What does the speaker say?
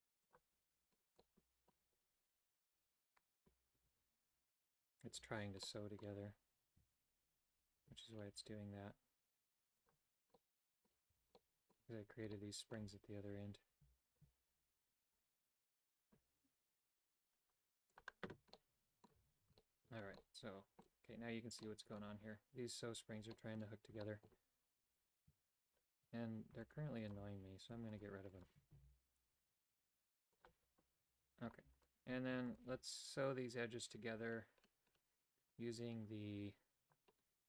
It's trying to sew together, which is why it's doing that. Because I created these springs at the other end. Alright, so, okay, now you can see what's going on here. These sew springs are trying to hook together. And they're currently annoying me, so I'm going to get rid of them. Okay, and then let's sew these edges together using the